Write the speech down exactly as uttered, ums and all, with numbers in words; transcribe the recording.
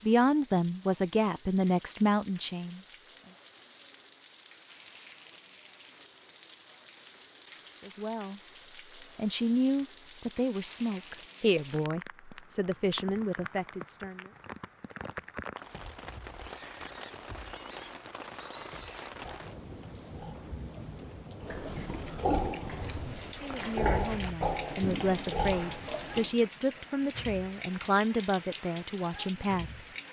Beyond them was a gap in the next mountain chain. As well, and she knew that they were smoke. "Here, boy," said the fisherman with affected sternness. She was nearer home now and was less afraid, so she had slipped from the trail and climbed above it there to watch him pass.